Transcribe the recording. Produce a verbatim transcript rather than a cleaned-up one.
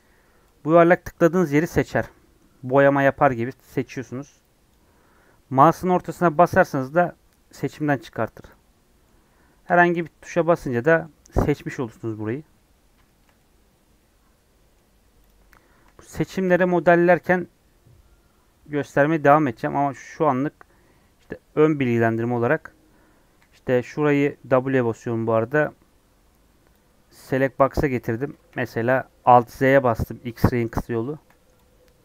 Bu yuvarlak tıkladığınız yeri seçer. Boyama yapar gibi seçiyorsunuz. Mouse'un ortasına basarsanız da seçimden çıkartır. Herhangi bir tuşa basınca da seçmiş olursunuz burayı. Bu seçimlere modellerken göstermeye devam edeceğim ama şu anlık işte ön bilgilendirme olarak işte şurayı W'ye basıyorum bu arada. Select Box'a getirdim. Mesela Alt Z'ye bastım. X-Ray'in kısa yolu.